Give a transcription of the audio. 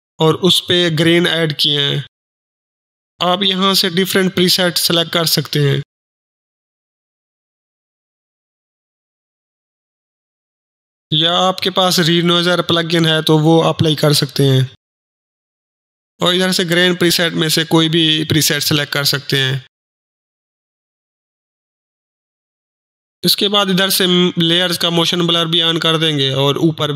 और उस पे ग्रेन ऐड किए हैं। आप यहाँ से डिफरेंट प्रीसेट सेलेक्ट कर सकते हैं। या आपके पास रीनोइजर प्लगइन है तो वो अप्लाई कर सकते हैं और इधर से ग्रेन प्रीसेट में से कोई भी प्रीसेट सेलेक्ट कर सकते हैं। इसके बाद इधर से लेयर्स का मोशन ब्लर भी ऑन कर देंगे और ऊपर